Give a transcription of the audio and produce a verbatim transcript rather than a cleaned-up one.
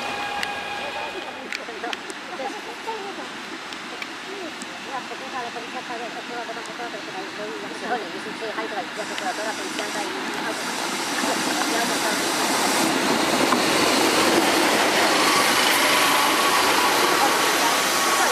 (no speech)